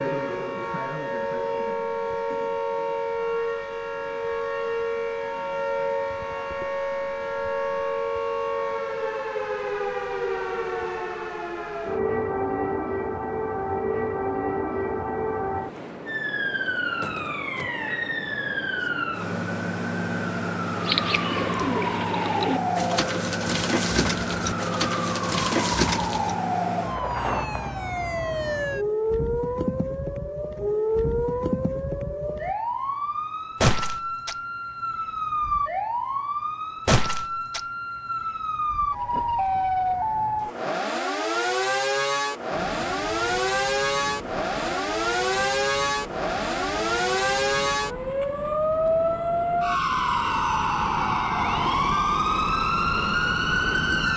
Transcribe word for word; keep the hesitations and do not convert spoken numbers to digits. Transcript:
(no speech)